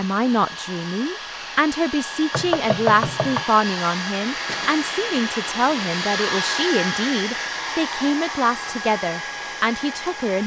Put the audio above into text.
Am I not dreaming? And her beseeching and lastly fawning on him, and seeming to tell him that it was she indeed, they came at last together, and he took her in